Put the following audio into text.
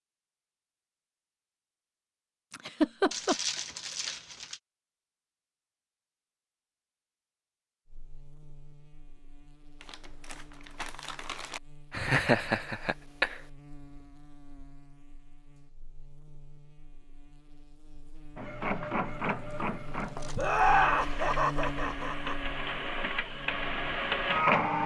(no speech)